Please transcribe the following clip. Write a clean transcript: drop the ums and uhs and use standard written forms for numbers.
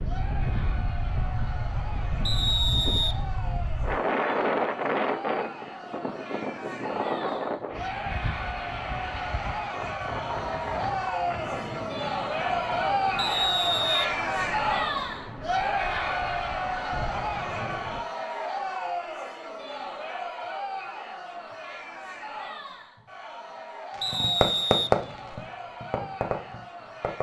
(no speech)